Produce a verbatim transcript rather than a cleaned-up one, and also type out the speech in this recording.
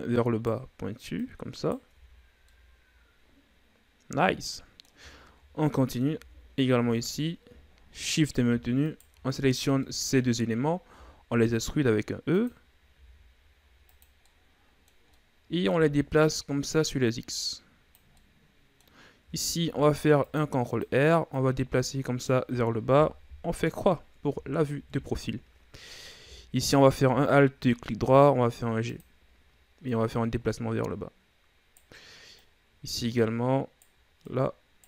vers le bas pointu, comme ça. Nice. On continue également ici. Shift est maintenu. On sélectionne ces deux éléments. On les extrude avec un E. Et on les déplace comme ça sur les X. Ici, on va faire un contrôle R. On va déplacer comme ça vers le bas. On fait croix pour la vue de profil. Ici, on va faire un Alt, clic droit. On va faire un G. Et on va faire un déplacement vers le bas. Ici également. Là,